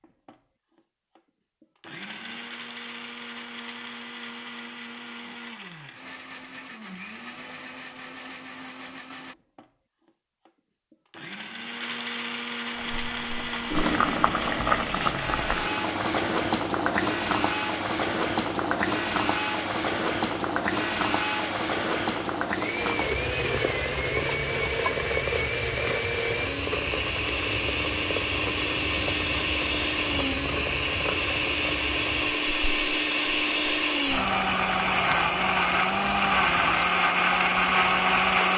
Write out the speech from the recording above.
(no speech)